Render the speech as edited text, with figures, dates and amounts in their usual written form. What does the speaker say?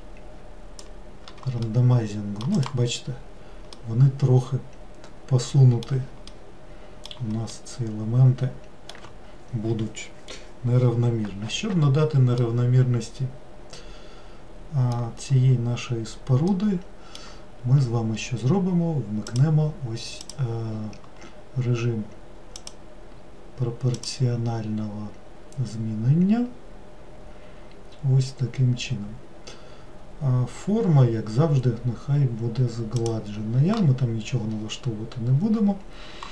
рандомайзингу. Ну, бачите, вони трохи посунуті. У нас ці елементи будуть нерівномірні. Щоб надати нерівномірності цієї нашої споруди, ми з вами що зробимо? Вмикнемо ось режим пропорціонального змінення. Ось таким чином. Форма, як завжди, нехай буде згладжена. Ми там нічого налаштовувати не будемо.